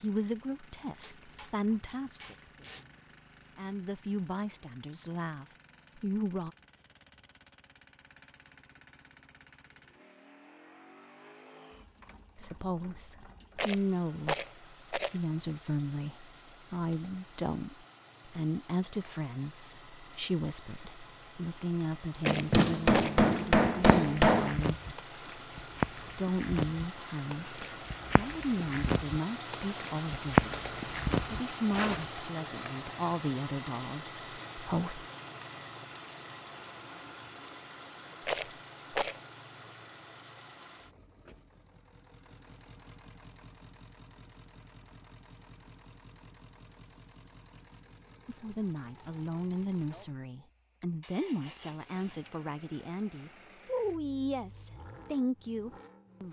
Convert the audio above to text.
He was a grotesque, fantastic figure, and the few bystanders laughed. "You rot." "Suppose." "No," he answered firmly. "I don't." "And as to friends," she whispered, looking up at him with her little gleaming eyes, "don't you, honey?" Lord Leander did not speak all day, but he smiled pleasantly to all the other dogs. For the night alone in the nursery, and then Marcella answered for Raggedy Andy, "Oh, yes, thank you."